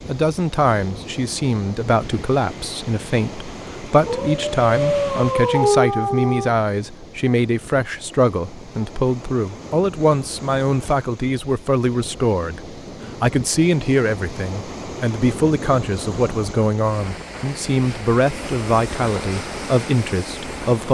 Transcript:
A dozen times she seemed about to collapse in a faint, but each time, on catching sight of Mimi's eyes, she made a fresh struggle and pulled through. All at once, my own faculties were fully restored. I could see and hear everything, and be fully conscious of what was going on, and seemed bereft of vitality, of interest, of